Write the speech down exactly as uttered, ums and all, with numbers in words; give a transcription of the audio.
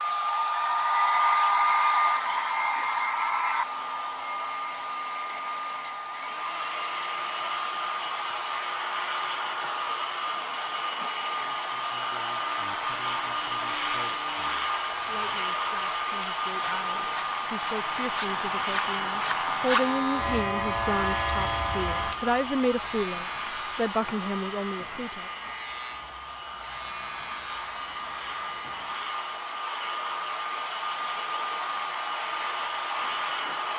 Lightning flashed from his great eyes. He spoke fiercely to the Colchians, holding in his hand his bronze-topped spear. But I have been made a fool of. That Buckingham was only a pretext.